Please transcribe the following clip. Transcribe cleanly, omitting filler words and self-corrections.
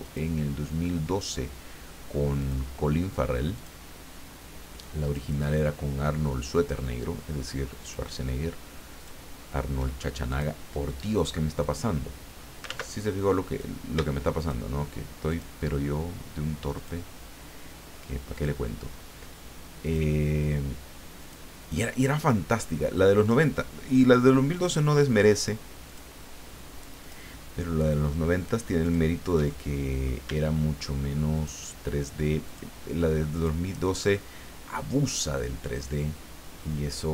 en el 2012 con Colin Farrell. La original era con Arnold Schwarzenegger, es decir, Schwarzenegger, Arnold Chachanaga. Por Dios, ¿qué me está pasando? Sí se fijó lo que me está pasando, ¿no? Que estoy, pero yo de un torpe, ¿para qué le cuento? Y era fantástica, la de los 90. Y la de 2012 no desmerece, pero la de los 90 tiene el mérito de que era mucho menos 3D. La de 2012 abusa del 3D y eso